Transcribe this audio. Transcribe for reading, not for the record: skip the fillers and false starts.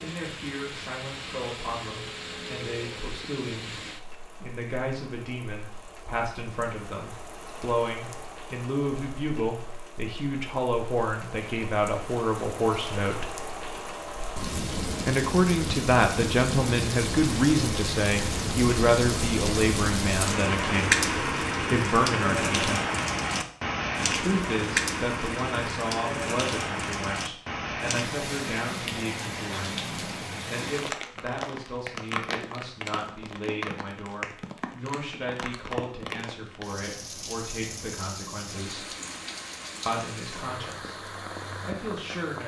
In their fear, silence fell upon them, and they, pursuing, in the guise of a demon, passed in front of them, blowing, in lieu of a bugle, a huge hollow horn that gave out a horrible hoarse note. And according to that, the gentleman has good reason to say he would rather be a laboring man than a king, if vermin are anything. Truth is that the one I saw was a country wench, and I set her down to be a country wench. And if that was Dulcinea, it must not be laid at my door, nor should I be called to answer for it, or take the consequences. God in his conscience. I feel sure